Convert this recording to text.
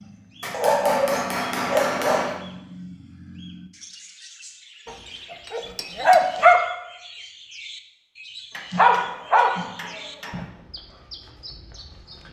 (no speech)